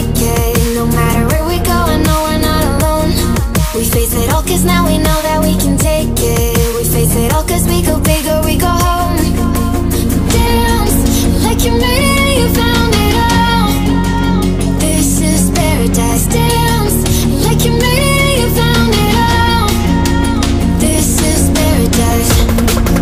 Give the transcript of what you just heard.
Yeah, no matter where we go, I know we're not alone. We face it all cause now we know that we can take it. We face it all cause we go big or we go home. Dance like you made it and you found it all. This is paradise. Dance like you made it and you found it all. This is paradise.